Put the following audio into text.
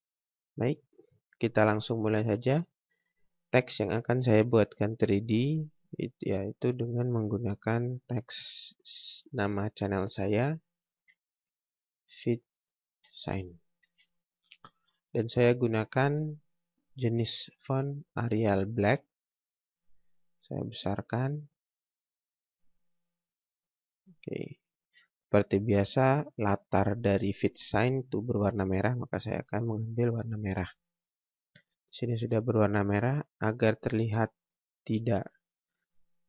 Baik, kita langsung mulai saja. Teks yang akan saya buatkan 3D yaitu dengan menggunakan teks nama channel saya, feed sign. Dan saya gunakan jenis font Arial Black. Saya besarkan. Oke. Seperti biasa, latar dari feed sign itu berwarna merah, maka saya akan mengambil warna merah. Di sini sudah berwarna merah. Agar terlihat tidak